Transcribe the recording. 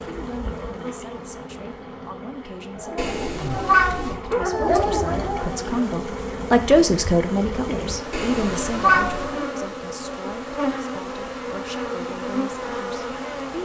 This site century, on one occasion something yet was first recited of Prince Congo, like Joseph's coat of many colors. Even the single entry was often scrawled, spotted, or shadowed in various letters.